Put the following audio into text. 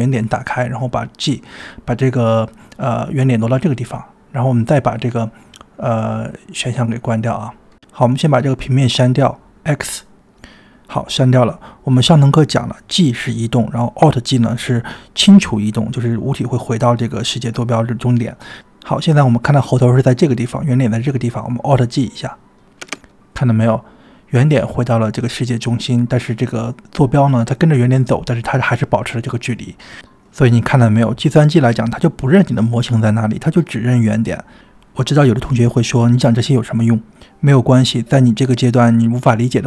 原点打开，然后把这个原点挪到这个地方，然后我们再把这个选项给关掉啊。好，我们先把这个平面删掉 X， 好，删掉了。我们上堂课讲了 G 是移动，然后 Alt G 呢是清除移动，就是物体会回到这个世界坐标的终点。好，现在我们看到猴头是在这个地方，原点在这个地方，我们 Alt G 一下，看到没有？原点回到了这个世界中心，但是这个坐标呢，它跟着原点走，但是它还是保持了这个距离。所以你看到没有？计算机来讲，它就不认你的模型在哪里，它就只认原点。我知道有的同学会说，你讲这些有什么用？没有关系，在你这个阶段你无法理解的